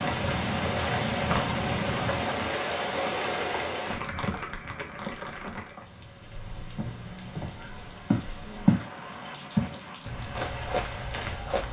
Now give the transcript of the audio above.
(no speech)